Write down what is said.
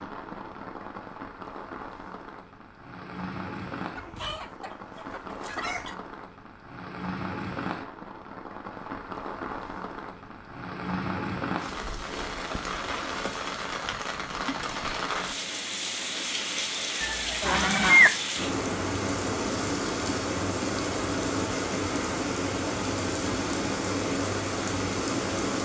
(no speech)